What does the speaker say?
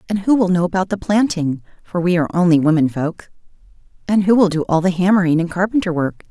And who will know about the planting, for we are only womenfolk? And who will do all the hammering and carpenter work?